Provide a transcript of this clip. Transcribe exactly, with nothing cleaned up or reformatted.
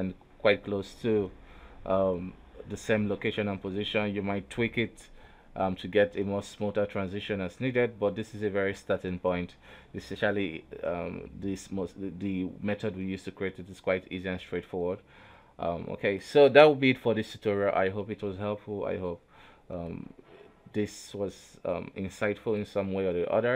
and quite close to um, the same location and position. You might tweak it um, to get a more smoother transition as needed, but this is a very starting point. Especially um, this most the method we use to create it is quite easy and straightforward. Um, okay, so that will be it for this tutorial. I hope it was helpful. I hope um, this was um, insightful in some way or the other.